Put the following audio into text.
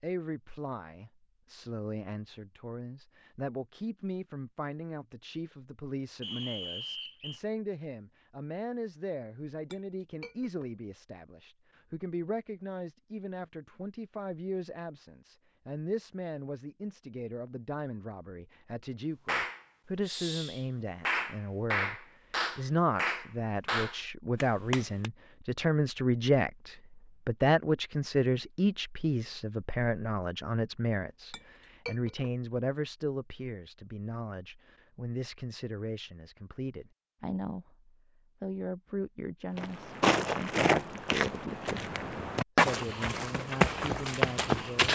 "A reply," slowly answered Torres, "that will keep me from finding out the chief of the police at Manaos, and saying to him, a man is there whose identity can easily be established, who can be recognized even after 25 years' absence, and this man was the instigator of the diamond robbery at Tijuco." Criticism aimed at, in a word, is not that which, without reason, determines to reject, but that which considers each piece of apparent knowledge on its merits, and retains whatever still appears to be knowledge when this consideration is completed. I know. Though you're a brute, you're generous. Said Edmonton, not keeping back his voice.